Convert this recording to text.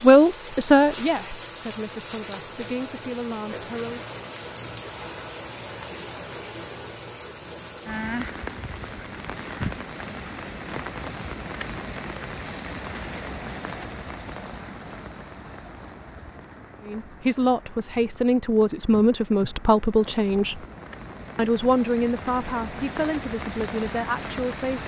Well, sir, yes, said Mrs. Tulliver, beginning to feel alarmed at her own. His lot was hastening towards its moment of most palpable change. And was wandering in the far past, he fell into this oblivion of their actual faces.